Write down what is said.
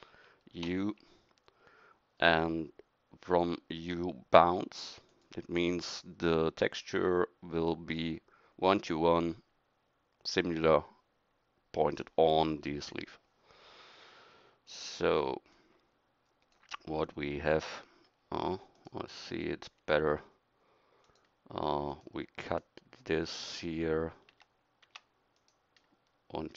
U, and from U bounce, it means the texture will be 1-to-1 similar pointed on the sleeve. So what we have, let's see, it's better. We cut this here on